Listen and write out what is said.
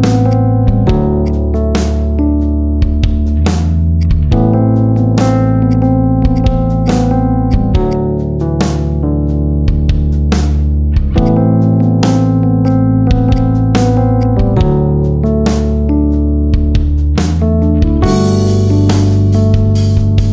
(no speech)